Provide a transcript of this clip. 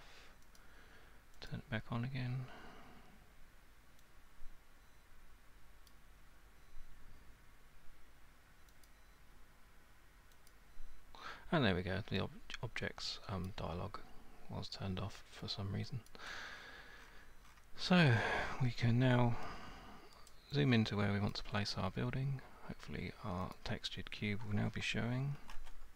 Turn it back on again. And there we go, the objects dialog was turned off for some reason. So we can now zoom into where we want to place our building. Hopefully our textured cube will now be showing.